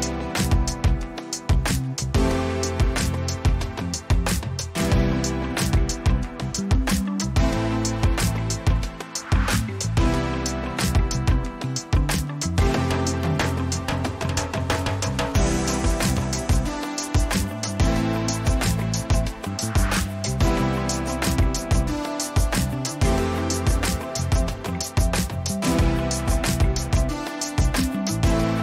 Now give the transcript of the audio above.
(no speech)